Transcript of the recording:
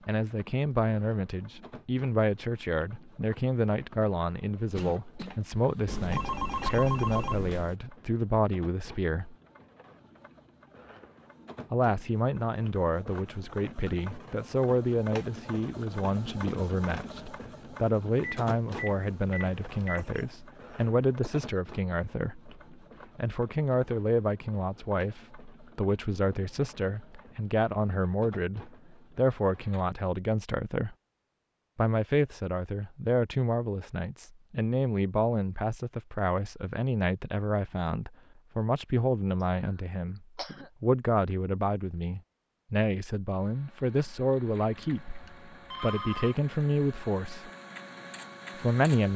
And as they came by an hermitage, even by a churchyard, there came the knight Garlon invisible, and smote this knight, Taran de Malpeliard, through the body with a spear. Alas, he might not endure, the which was great pity, that so worthy a knight as he was one should be overmatched, that of late time afore had been a knight of King Arthur's, and wedded the sister of King Arthur. And for King Arthur lay by King Lot's wife, the which was Arthur's sister, and gat on her Mordred, therefore King Lot held against Arthur. By my faith, said Arthur, there are two marvellous knights, and namely Balin passeth of prowess of any knight that ever I found, for much beholden am I unto him. Would God he would abide with me. Nay, said Balin, for this sword will I keep, but it be taken from me with force. For many and